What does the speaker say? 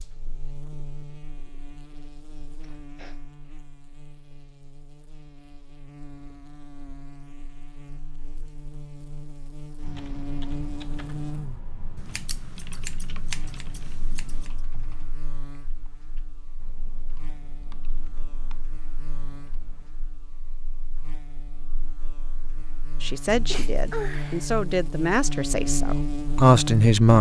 She said she did, and so did the master say so. Asked in his mind.